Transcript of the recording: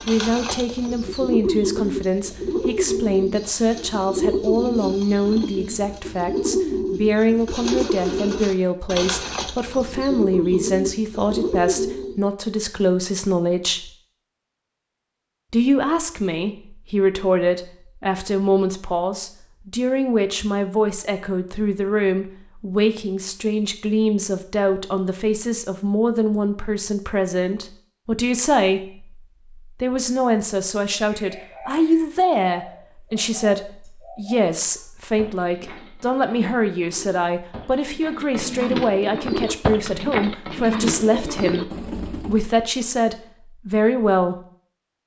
Without taking them fully into his confidence, he explained that Sir Charles had all along known the exact facts bearing upon her death and burial place, but for family reasons he thought it best not to disclose his knowledge. "Do you ask me?" he retorted, after a moment's pause, during which my voice echoed through the room, waking strange gleams of doubt on the faces of more than one person present. "What do you say?" There was no answer, so I shouted, "Are you there?" And she said, "Yes," faint like. "Don't let me hurry you," said I, "but if you agree straight away I can catch Bruce at home, for I've just left him." With that she said, "Very well."